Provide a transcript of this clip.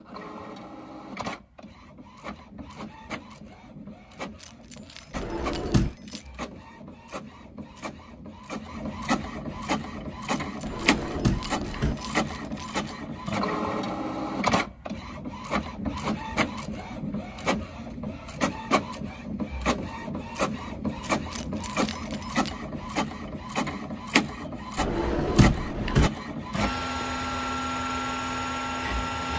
(no speech)